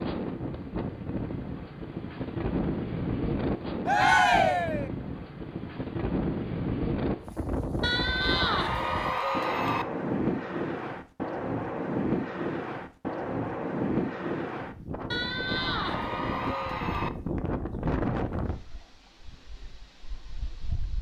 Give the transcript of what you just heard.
(no speech)